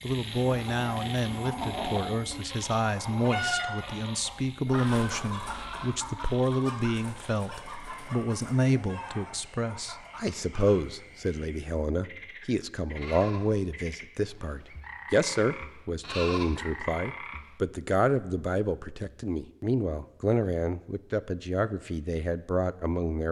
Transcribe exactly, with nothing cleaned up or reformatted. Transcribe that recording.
The little boy now and then lifted toward Ursus his eyes moist with the unspeakable emotion which the poor little being felt, but was unable to express. "I suppose," said Lady Helena, "he has come a long way to visit this part." "Yes, sir," was Toline's reply, "but the God of the Bible protected me." Meanwhile, Glenarvan looked up a geography they had brought among their